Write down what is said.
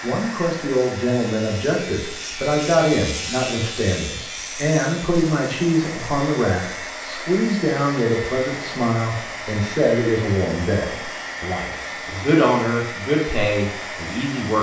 One crusty old gentleman objected, but I got in, notwithstanding, and, putting my cheese upon the rack, squeezed down with a pleasant smile, and said it was a warm day. Life. A good owner, good pay, and easy work